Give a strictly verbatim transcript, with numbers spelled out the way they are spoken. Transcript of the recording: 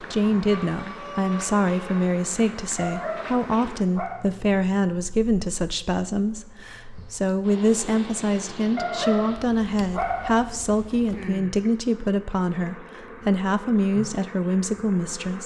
Jane did know, I am sorry for Mary's sake to say, how often the fair hand was given to such spasms. So, with this emphasized hint, she walked on ahead, half sulky at the indignity put upon her, and half amused at her whimsical mistress.